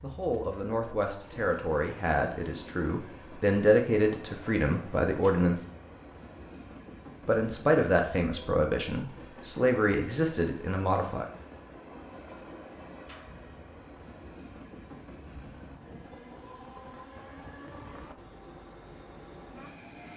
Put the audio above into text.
The whole of the Northwest Territory had, it is true, been dedicated to freedom by the ordinance, but in spite of that famous prohibition, slavery existed in a modified